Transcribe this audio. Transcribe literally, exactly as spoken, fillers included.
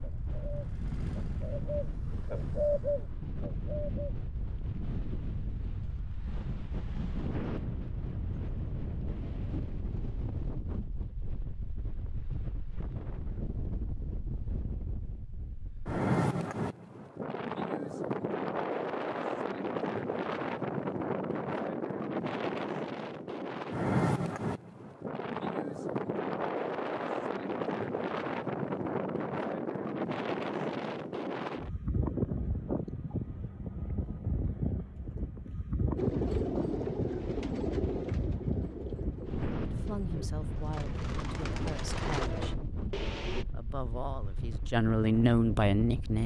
Himself wildly into a cursed carriage. Above all, if he's generally known by a nickname.